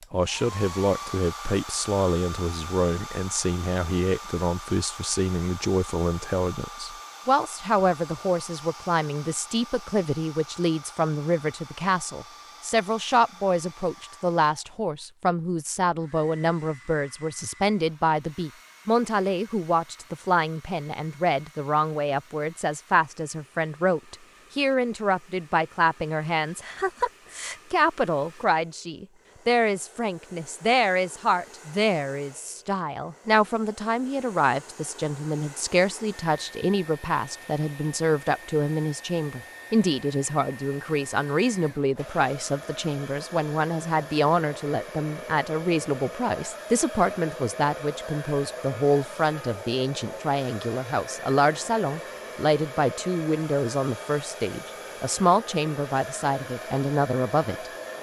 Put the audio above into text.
I should have liked to have peeped slyly into his room and seen how he acted on first receiving the joyful intelligence. Whilst, however, the horses were climbing the steep acclivity which leads from the river to the castle, several shop boys approached the last horse, from whose saddle bow a number of birds were suspended by the beak. Montalais, who watched the flying pen and read the wrong way upwards as fast as her friend wrote, here interrupted by clapping her hands. "Capital!" cried she. "There is frankness, there is heart, there is style." Now, from the time he had arrived, this gentleman had scarcely touched any repast that had been served up to him in his chamber. Indeed, it is hard to increase unreasonably the price of the chambers when one has had the honor to let them at a reasonable price. This apartment was that which composed the whole front of the ancient triangular house, a large salon, lighted by 2 windows on the first stage, a small chamber by the side of it, and another above it.